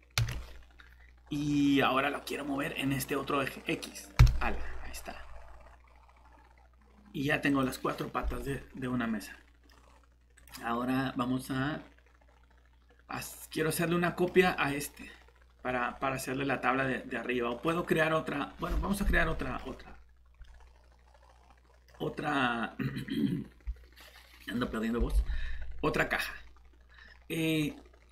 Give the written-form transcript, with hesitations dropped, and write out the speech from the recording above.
Y ahora lo quiero mover en este otro eje X. Ahí está. Y ya tengo las 4 patas de una mesa. Ahora vamos quiero hacerle una copia a este. Para hacerle la tabla de arriba. O puedo crear otra. Bueno, vamos a crear otra. Ando perdiendo voz. Otra caja.